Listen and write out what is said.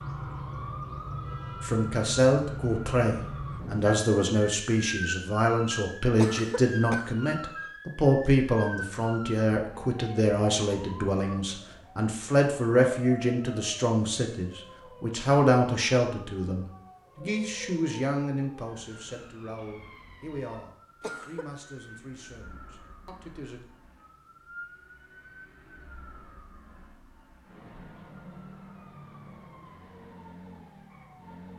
from Cassel-Courtrai, and as there was no species of violence or pillage it did not commit, the poor people on the frontier quitted their isolated dwellings and fled for refuge into the strong cities, which held out a shelter to them. Guiche, who was young and impulsive, said to Raoul, "Here we are, 3 masters and 3 servants. What it is